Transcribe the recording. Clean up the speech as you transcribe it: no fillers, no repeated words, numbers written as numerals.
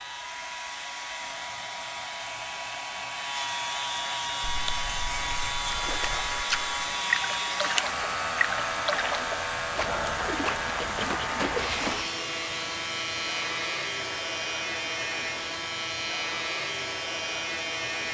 (no speech)